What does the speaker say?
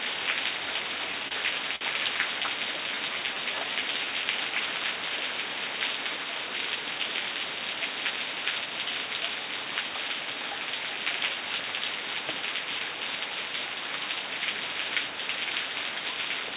(no speech)